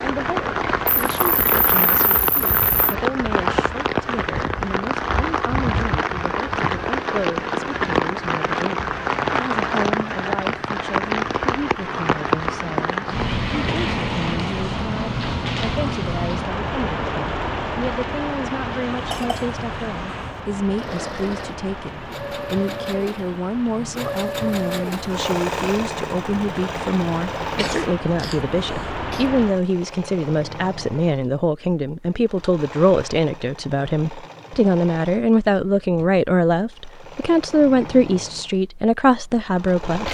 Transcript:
and the whole expressions of happiness with the group, although may are short together in the most uncommon joy through the works of the great globe that spectators may observe. He has a home, a wife, and children, who weep with him over his sorrows. He rejoiced with him when he was glad. I fancy that I was the dependent of him, and yet the thing was not very much to my taste after all. His mate was pleased to take it, and he carried her one morsel after another until she refused to open her beak for more. It certainly could not be the bishop, even though he was considered the most absent man in the whole kingdom, and people told the drollest anecdotes about him. Acting on the matter, and without looking right or left, the councillor went through East Street and across the Habro Platz,